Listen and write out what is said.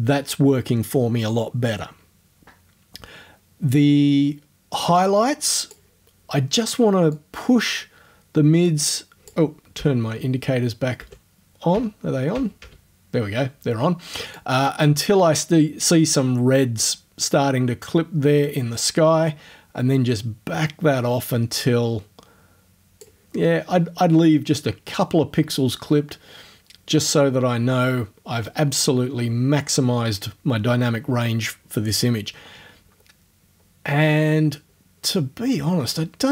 that's working for me a lot better. The highlights, I just want to push the mids. Oh, turn my indicators back on. Are they on? There we go, they're on. Until I see some reds starting to clip there in the sky, and then just back that off until, yeah, I'd leave just a couple of pixels clipped, just so that I know I've absolutely maximized my dynamic range for this image. And to be honest, I don't